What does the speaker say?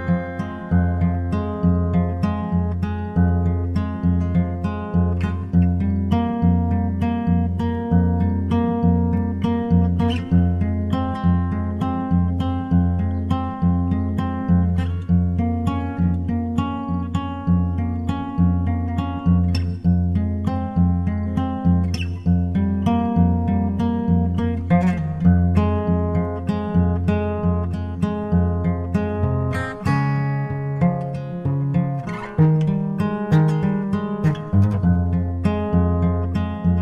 (no speech)